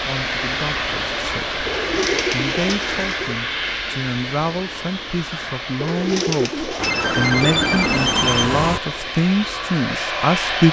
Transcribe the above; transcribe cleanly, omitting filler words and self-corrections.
onto the doctor's chair, and they told him to unravel some pieces of long rope and make them into a lot of thin strings as quickly